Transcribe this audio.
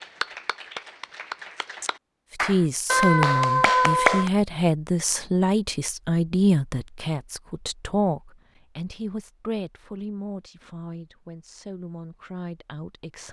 Phthis Solomon, if he had had the slightest idea that cats could talk, and he was dreadfully mortified when Solomon cried out excitedly,